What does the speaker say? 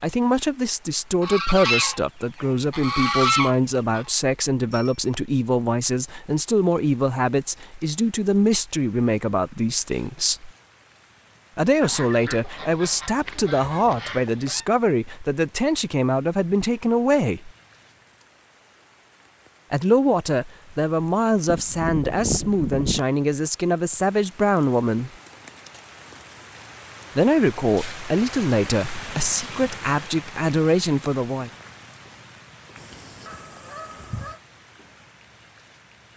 I think much of this distorted perverse stuff that grows up in people's minds about sex and develops into evil vices and still more evil habits is due to the mystery we make about these things. A day or so later, I was stabbed to the heart by the discovery that the tent she came out of had been taken away. At low water, there were miles of sand as smooth and shining as the skin of a savage brown woman. Then I recall, a little later, a secret abject adoration for the wife.